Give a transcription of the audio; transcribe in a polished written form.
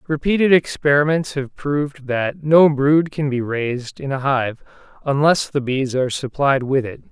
Repeated experiments have proved that no brood can be raised in a hive unless the bees are supplied with it.